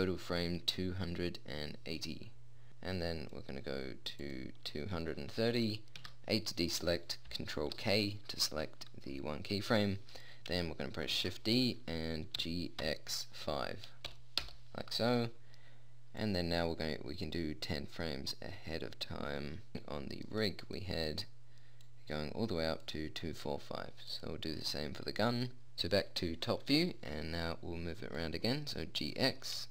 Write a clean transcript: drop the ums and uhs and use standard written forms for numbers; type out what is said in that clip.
Total frame 280, and then we're going to go to 230, A to deselect, Control K to select the one keyframe, then we're going to press Shift D and GX5 like so, and then now we can do 10 frames ahead of time. On the rig we had going all the way up to 245, so we'll do the same for the gun. So back to top view, and now we'll move it around again, so GX,